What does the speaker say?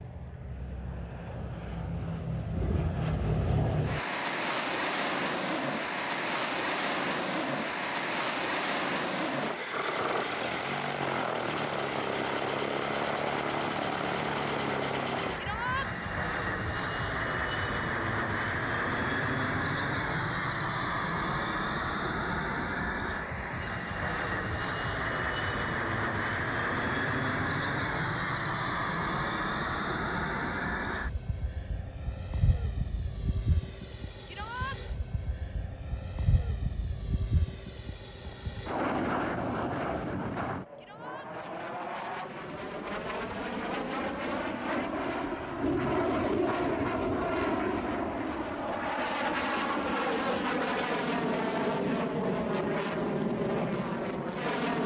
(no speech)